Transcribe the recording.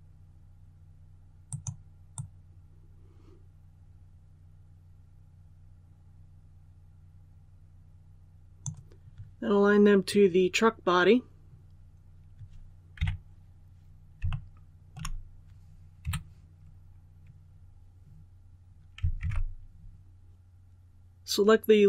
Then align them to the truck body. Select the